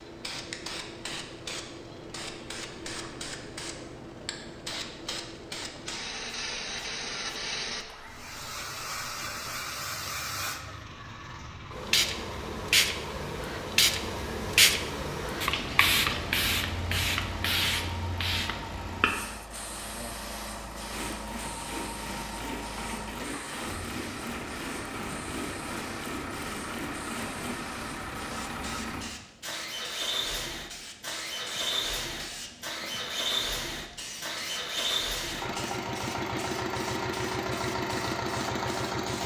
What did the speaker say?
(no speech)